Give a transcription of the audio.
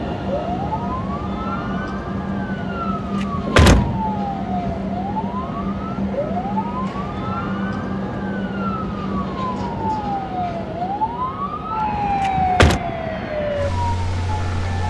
(no speech)